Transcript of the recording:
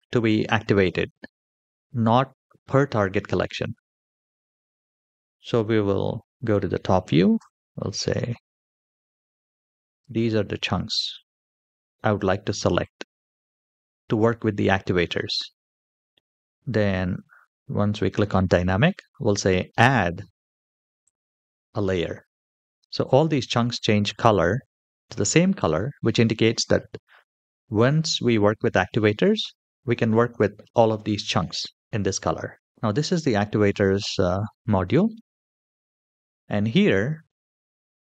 to be activated, not per target collection. So we will go to the top view. We'll say, these are the chunks I would like to select to work with the activators. Then once we click on dynamic, we'll say add a layer. So all these chunks change color to the same color, which indicates that once we work with activators, we can work with all of these chunks in this color. Now this is the activators module. And here